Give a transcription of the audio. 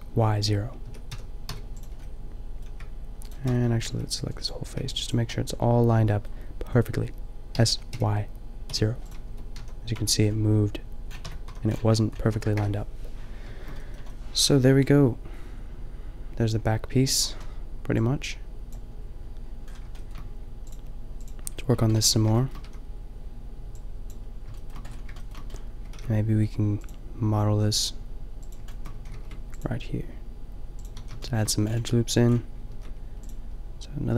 y0. And actually, let's select this whole face just to make sure it's all lined up perfectly. SY0. As you can see, it moved and it wasn't perfectly lined up. So there we go. There's the back piece, pretty much. Let's work on this some more. Maybe we can model this right here. Let's add some edge loops in. So another